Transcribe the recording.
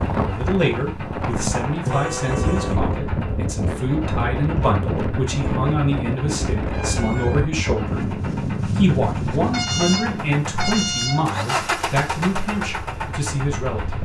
A little later, with 75 cents in his pocket and some food tied in a bundle, which he hung on the end of a stick slung over his shoulder, he walked 120 miles back to New Hampshire to see his relatives.